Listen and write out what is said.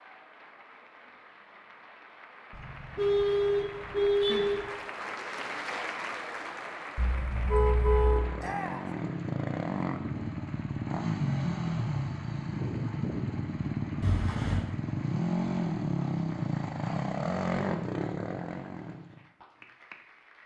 (no speech)